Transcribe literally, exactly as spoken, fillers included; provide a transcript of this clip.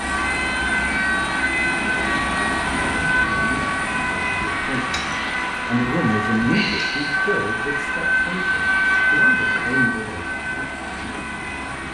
And the room was immediately filled with spectators.